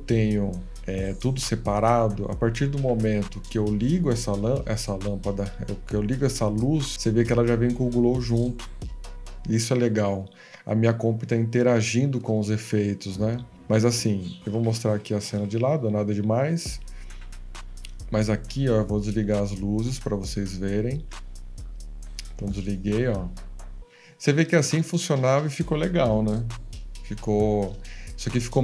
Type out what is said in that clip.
tenho tudo separado, a partir do momento que eu ligo essa lâmpada, que eu ligo essa luz, você vê que ela já vem com o glow junto. Isso é legal. A minha comp está interagindo com os efeitos, né? Mas assim, eu vou mostrar aqui a cena de lado, nada demais. Mas aqui, ó, eu vou desligar as luzes para vocês verem. Então desliguei, ó. Você vê que assim funcionava e ficou legal, né? Isso aqui ficou